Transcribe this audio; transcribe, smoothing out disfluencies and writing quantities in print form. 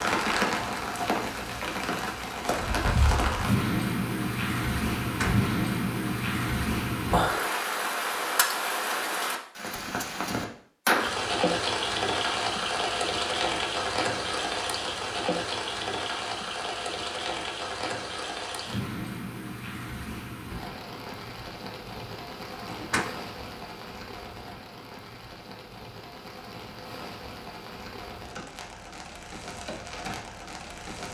(no speech)